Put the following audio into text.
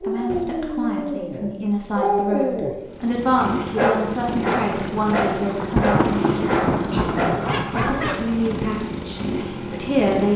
A man stepped quietly from the inner side of the road and advanced with the uncertain tread of one who is overcome by the opposite to a lead passage. But here they